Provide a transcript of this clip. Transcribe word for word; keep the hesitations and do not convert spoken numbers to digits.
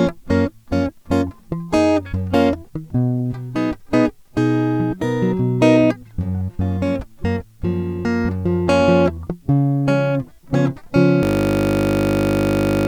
(no speech)